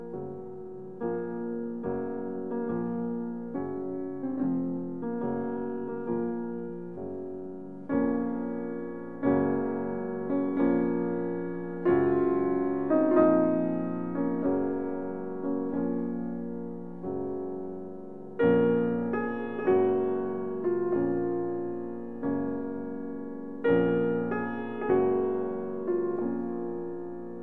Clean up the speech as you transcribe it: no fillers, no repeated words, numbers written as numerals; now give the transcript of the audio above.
(no speech)